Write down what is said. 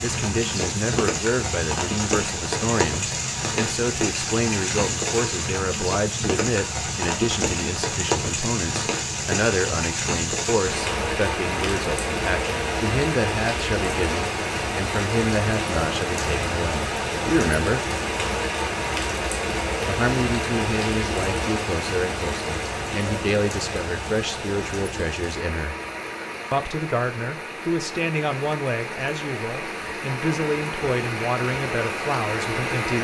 This condition is never observed by the universal historians, and so to explain the resultant forces they are obliged to admit, in addition to the insufficient components, another unexplained force affecting the resultant action. To him that hath shall be given, and from him that hath not shall be taken away. You remember. The harmony between him and his wife grew closer and closer, and he daily discovered fresh spiritual treasures in her. Up to the gardener, who was standing on one leg as usual, and busily employed in watering a bed of flowers with an empty